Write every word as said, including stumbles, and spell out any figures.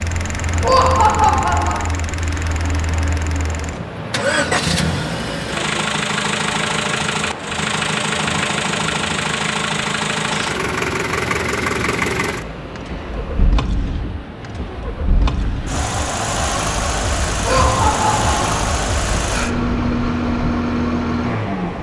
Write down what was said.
(no speech)